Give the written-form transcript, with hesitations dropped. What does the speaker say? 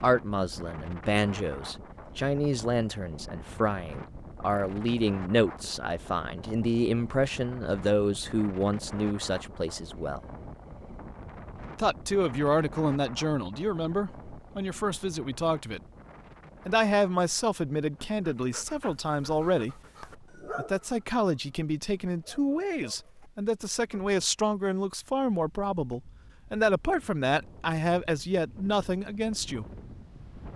art muslin and banjos, Chinese lanterns and frying are leading notes, I find, in the impression of those who once knew such places well. Thought too of your article in that journal, do you remember? On your first visit we talked of it. And I have myself admitted candidly several times already that psychology can be taken in two ways, and that the second way is stronger and looks far more probable, and that apart from that, I have as yet nothing against you.